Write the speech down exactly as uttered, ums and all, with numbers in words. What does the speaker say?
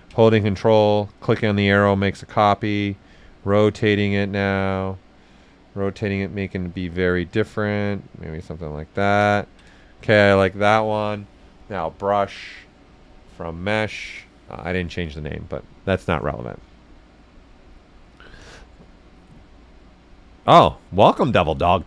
Holding control, clicking on the arrow makes a copy. Rotating it now. Rotating it, making it be very different. Maybe something like that. Okay, I like that one. Now brush from mesh. Uh, I didn't change the name, but that's not relevant. Oh, welcome, Devil Dog.